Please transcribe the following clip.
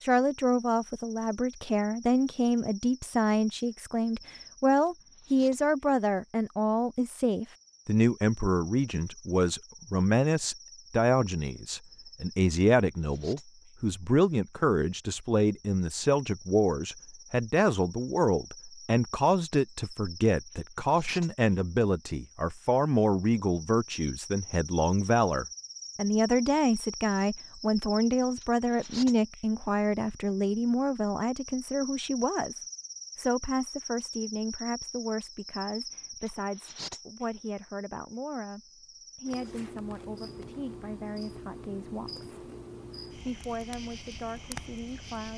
Charlotte drove off with elaborate care. Then came a deep sigh, and she exclaimed, "Well, he is our brother, and all is safe." The new emperor-regent was Romanus Diogenes, an Asiatic noble whose brilliant courage displayed in the Seljuk Wars had dazzled the world and caused it to forget that caution and ability are far more regal virtues than headlong valor. "And the other day," said Guy, "when Thorndale's brother at Munich inquired after Lady Morville, I had to consider who she was." So passed the first evening, perhaps the worst because, besides what he had heard about Laura, he had been somewhat over-fatigued by various hot days' walks. Before them was the dark receding cloud